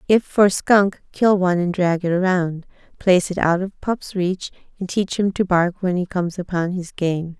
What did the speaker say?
If for skunk, kill one and drag it around. Place it out of pup's reach and teach him to bark when he comes upon his game.